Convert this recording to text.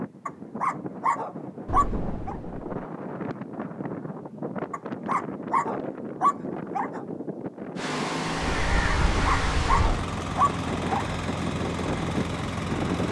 (no speech)